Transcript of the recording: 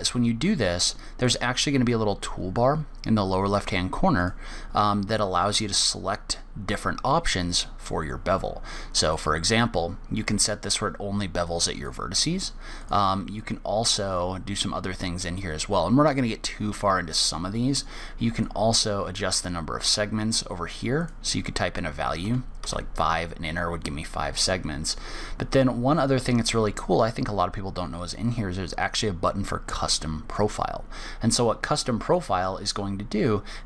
When you do this, there's actually going to be a little toolbar in the lower left-hand corner that allows you to select different options for your bevel. So for example, you can set this where it only bevels at your vertices. You can also do some other things in here as well, and we're not going to get too far into some of these. You can also adjust the number of segments over here, so you could type in a value. So like 5 and inner would give me 5 segments. But then one other thing that's really cool, I think a lot of people don't know is in here, is there's actually a button for custom profile. And so what custom profile is going to do